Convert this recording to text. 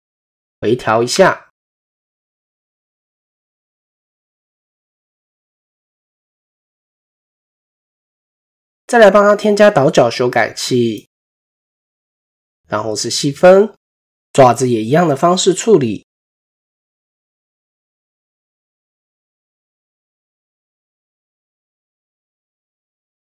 微调一下。再来帮它添加倒角修改器，然后是细分，爪子也一样的方式处理。